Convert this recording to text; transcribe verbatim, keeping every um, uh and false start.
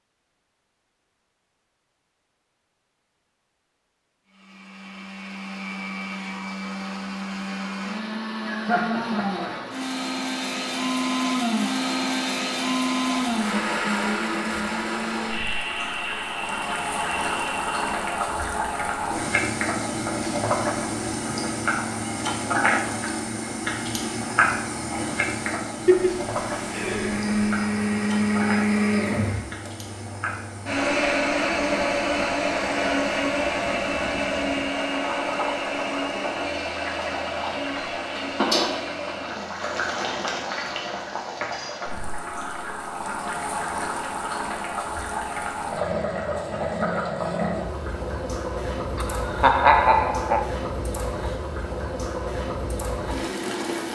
Ha ha ha ha.